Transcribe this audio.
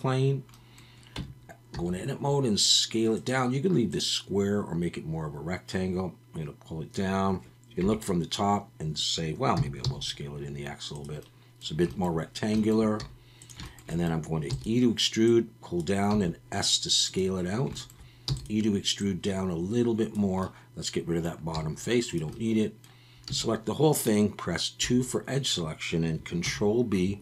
plane. Go in edit mode and scale it down. You can leave this square or make it more of a rectangle. I'm going to pull it down. You can look from the top and say, well, maybe I will scale it in the X a little bit. It's a bit more rectangular. And then I'm going to E to extrude, pull down, and S to scale it out. E to extrude down a little bit more. Let's get rid of that bottom face. We don't need it. Select the whole thing, press 2 for edge selection, and Control B